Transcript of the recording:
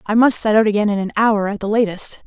I must set out again in an hour at the latest.